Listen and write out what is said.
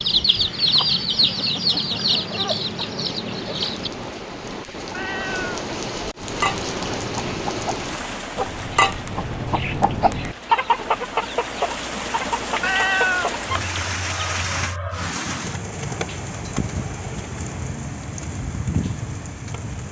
(no speech)